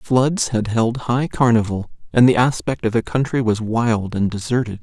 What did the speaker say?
Floods had held high carnival, and the aspect of the country was wild and deserted.